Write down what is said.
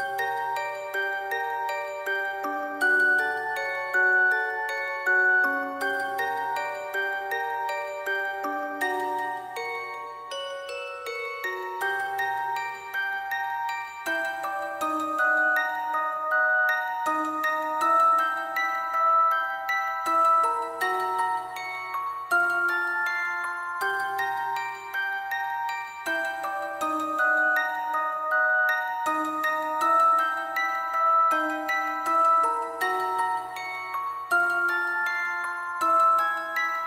(no speech)